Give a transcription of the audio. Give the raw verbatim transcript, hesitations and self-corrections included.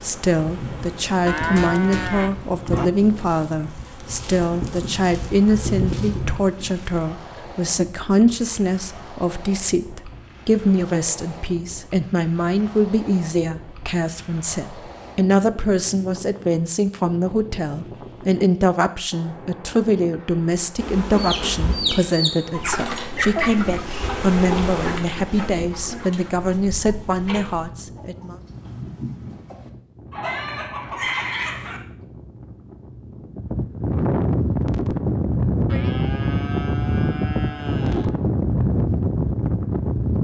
Still the child commanded her of the living Father. Still the child innocently tortured her with the consciousness of deceit. "Give me rest and peace, and my mind will be easier," Catherine said. Another person was advancing from the hotel. An interruption, a trivial domestic interruption, presented itself. She came back, remembering the happy days when the governess had won their hearts at Mount.